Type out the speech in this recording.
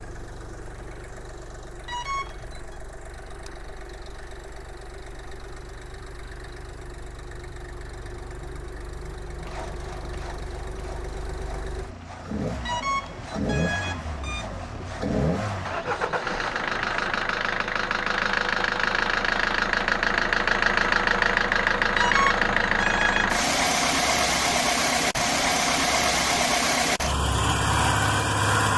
(no speech)